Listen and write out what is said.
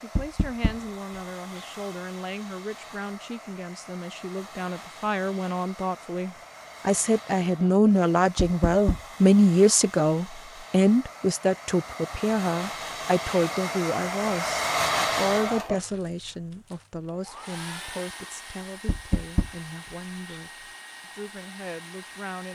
She placed her hands in one another on his shoulder, and laying her rich brown cheek against them as she looked down at the fire, went on thoughtfully. I said I had known her lodging well many years ago, and, with that to prepare her, I told her who I was. All the desolation of the lost woman told its terrible tale in her one word. The drooping head looked round